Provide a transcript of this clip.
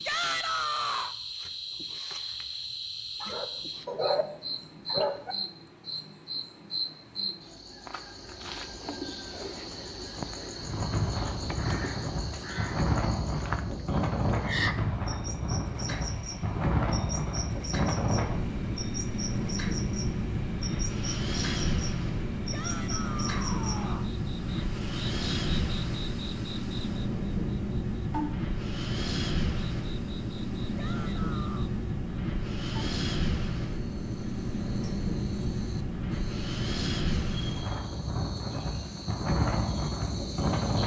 (no speech)